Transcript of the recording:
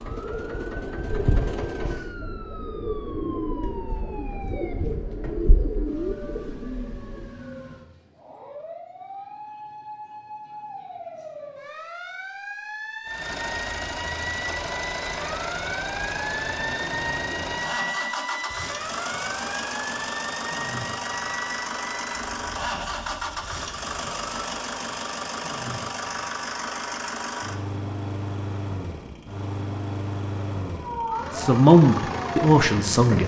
The moment the ocean sunk